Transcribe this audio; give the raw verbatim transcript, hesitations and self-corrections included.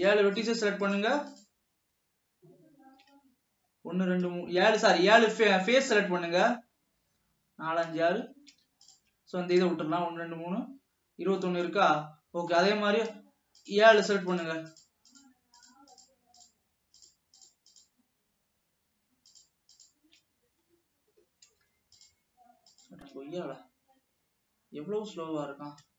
ஏழு vertices select பண்ணுங்க. ஒன்னு ரெண்டு மூணு ஏழு சாரி ஏழு ஃபேஸ் செலக்ட் பண்ணுங்க. நாலு அஞ்சு ஆறு. சோ இந்த இதை விட்டுறலாம். ஒன்னு ரெண்டு மூணு இருபத்தொன்னு இருக்கா? ஓகே. அதே மாதிரி ஏழு செலக்ட் பண்ணுங்க. எவ்வளவு ஸ்லோவா இருக்கான்.